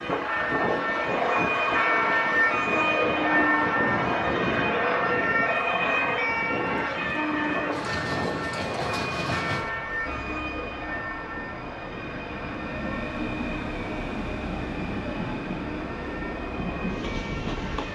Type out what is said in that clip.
(no speech)